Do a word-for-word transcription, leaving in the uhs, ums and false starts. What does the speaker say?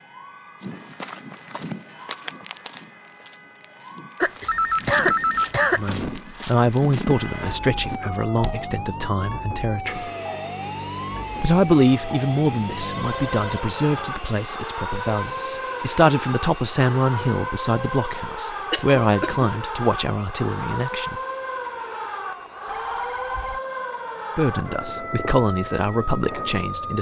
moment, and I have always thought of them as stretching over a long extent of time and territory. But I believe even more than this might be done to preserve to the place its proper values. It started from the top of San Juan Hill beside the blockhouse, where I had climbed to watch our artillery in action. Burdened us with colonies that our republic changed into